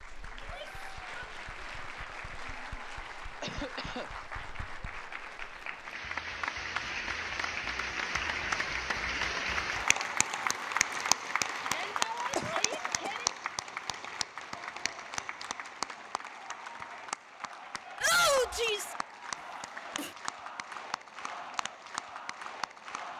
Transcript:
Oh, jeez.